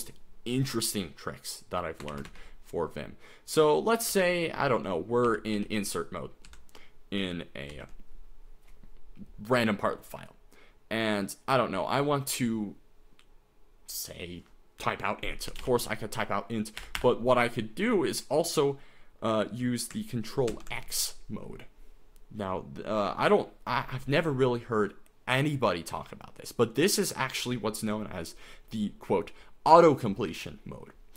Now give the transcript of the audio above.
interesting tricks that I've learned for Vim. So let's say, I don't know, we're in insert mode in a random part of the file. And I don't know, I want to say type out int. Of course I could type out int, but what I could do is also use the Control X mode. Now I've never really heard anybody talk about this, but this is actually what's known as the quote auto completion mode.